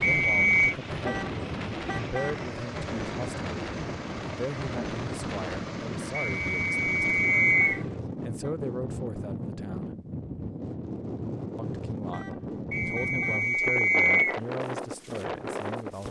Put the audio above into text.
Meanwhile, he took up the button and buried with him to his hostelry. There he met with the squire, and was sorry he had displeased too much. And so they rode forth out of the town. To King Lot, and told him while he tarried there, Nero was destroyed, and slain with all